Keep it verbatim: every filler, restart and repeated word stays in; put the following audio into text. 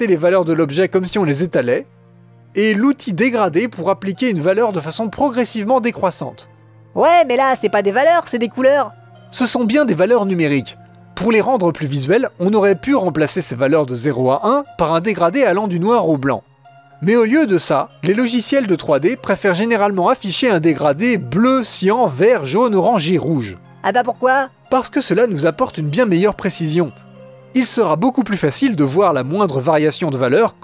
les valeurs de l'objet comme si on les étalait, et l'outil dégradé pour appliquer une valeur de façon progressivement décroissante. Ouais, mais là, c'est pas des valeurs, c'est des couleurs. Ce sont bien des valeurs numériques. Pour les rendre plus visuelles, on aurait pu remplacer ces valeurs de zéro à un par un dégradé allant du noir au blanc. Mais au lieu de ça, les logiciels de trois D préfèrent généralement afficher un dégradé bleu, cyan, vert, jaune, orange et rouge. Ah bah pourquoi? Parce que cela nous apporte une bien meilleure précision. Il sera beaucoup plus facile de voir la moindre variation de valeur